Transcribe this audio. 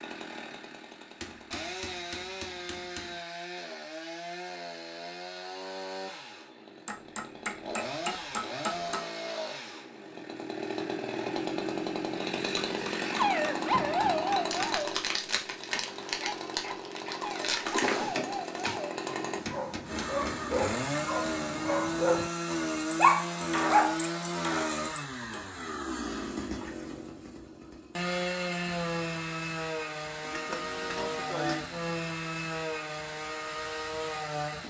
(no speech)